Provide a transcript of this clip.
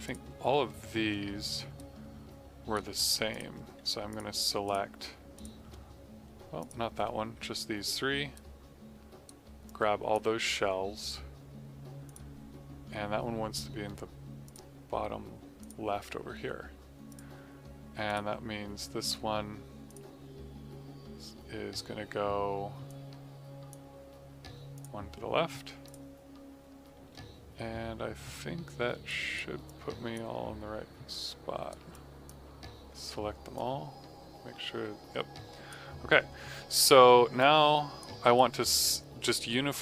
I think all of these were the same, so I'm going to select, well, not that one, just these three, grab all those shells, and that one wants to be in the bottom left over here, and that means this one is going to go one to the left, and I think that should put me all in the right spot. Select them all, make sure, yep. Okay, so now I want to just unify